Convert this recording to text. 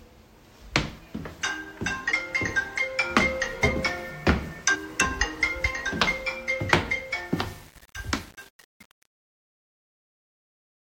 (no speech)